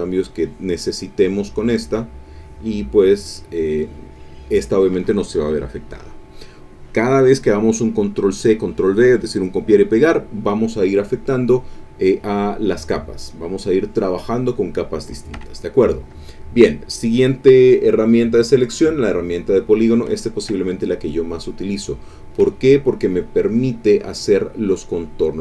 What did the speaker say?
cambios que necesitemos con esta, y pues esta obviamente no se va a ver afectada. Cada vez que hagamos un control C, control V, es decir, un copiar y pegar, vamos a ir afectando a las capas. Vamos a ir trabajando con capas distintas, ¿de acuerdo? Bien, siguiente herramienta de selección, la herramienta de polígono. Esta es posiblemente la que yo más utilizo. ¿Por qué? Porque me permite hacer los contornos.